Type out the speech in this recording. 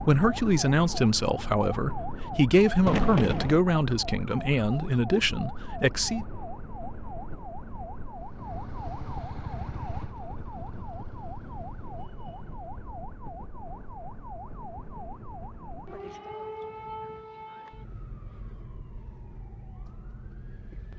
When Hercules announced himself, however, he gave him a permit to go round his kingdom and, in addition,